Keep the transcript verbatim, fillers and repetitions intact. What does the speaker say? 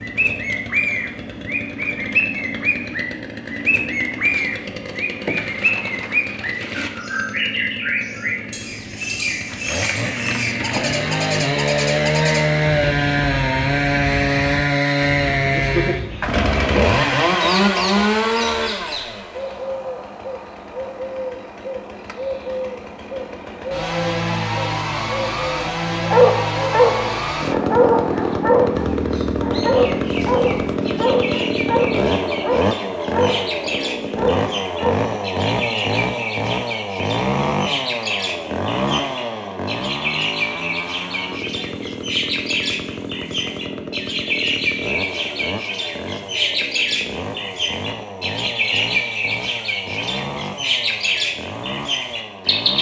(no speech)